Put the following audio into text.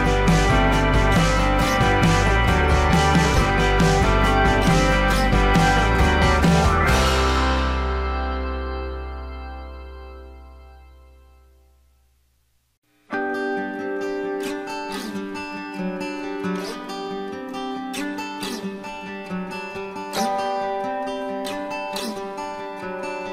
(no speech)